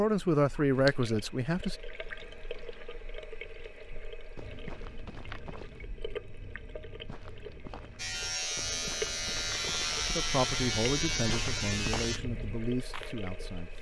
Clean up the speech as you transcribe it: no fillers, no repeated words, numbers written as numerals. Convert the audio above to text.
In accordance with our 3 requisites, we have to... the property wholly dependent upon the relation of the beliefs to outside